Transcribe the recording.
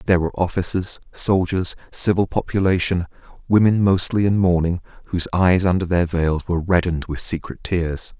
There were officers, soldiers, civil population, women mostly in mourning, whose eyes under their veils were reddened with secret tears.